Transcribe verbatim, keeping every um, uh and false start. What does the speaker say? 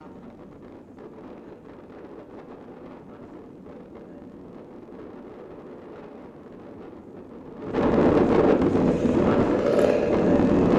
(no speech)